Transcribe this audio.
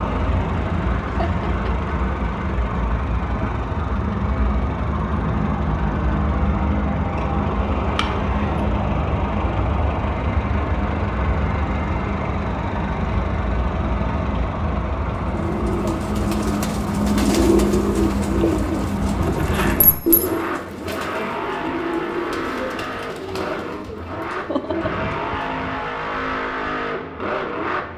(no speech)